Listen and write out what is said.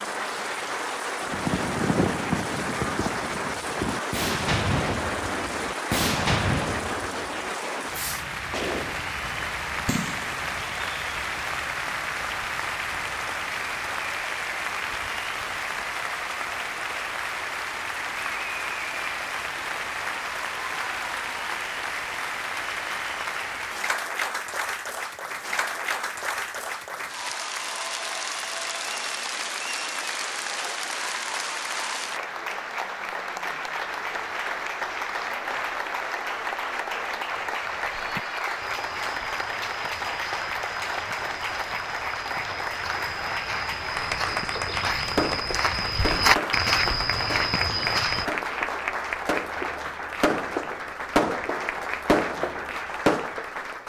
(no speech)